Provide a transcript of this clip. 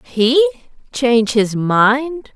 He changed his mind?